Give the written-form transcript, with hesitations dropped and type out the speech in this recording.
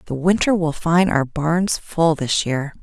The winter will find our barns full this year.